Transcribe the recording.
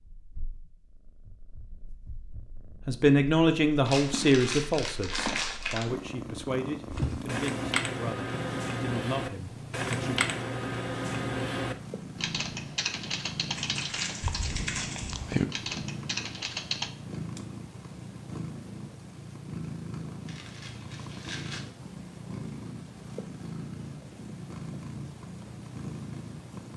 has been acknowledging the whole series of falsehoods by which she persuaded, convinced her brother she did not love him.